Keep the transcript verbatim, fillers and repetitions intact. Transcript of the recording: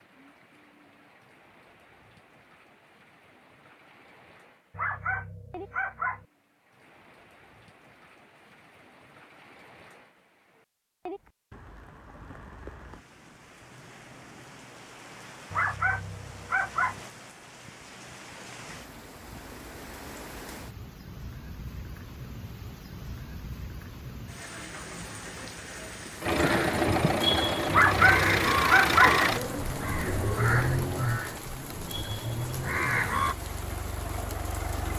(no speech)